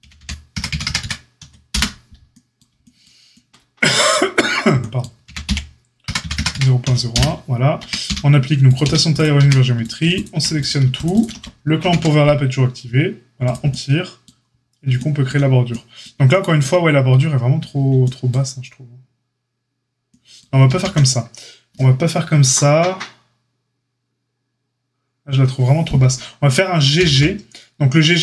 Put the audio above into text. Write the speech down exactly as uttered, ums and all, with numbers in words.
Pardon. zéro point zéro un, voilà. On applique donc rotation taille, relief géométrie, on sélectionne tout, le clamp overlap est toujours activé, voilà, on tire, et du coup on peut créer la bordure. Donc là encore une fois, ouais, la bordure est vraiment trop, trop basse, hein, je trouve. Non, on va pas faire comme ça. On va pas faire comme ça. Là, je la trouve vraiment trop basse. On va faire un G G. Donc le G G,